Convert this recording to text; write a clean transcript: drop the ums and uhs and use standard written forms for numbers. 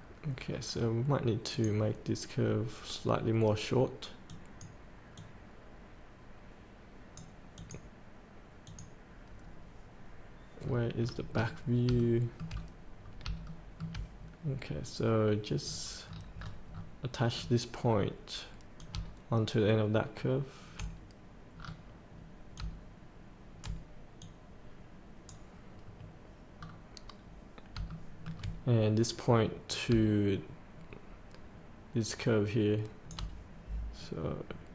Okay, so we might need to make this curve slightly more short. Where is the back view? Okay, so just attach this point onto the end of that curve. And this point to this curve here. So